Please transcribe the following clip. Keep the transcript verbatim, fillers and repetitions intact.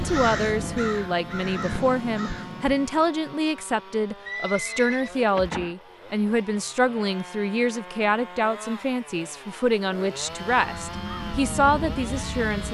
to others who, like many before him, had intelligently accepted of a sterner theology and who had been struggling through years of chaotic doubts and fancies for footing on which to rest. He saw that these assurances